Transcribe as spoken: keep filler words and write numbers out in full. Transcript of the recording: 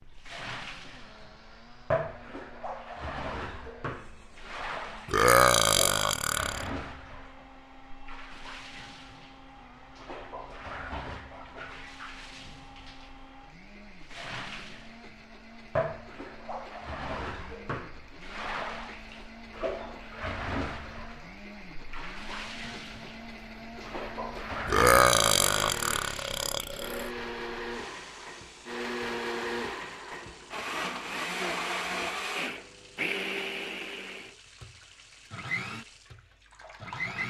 (no speech)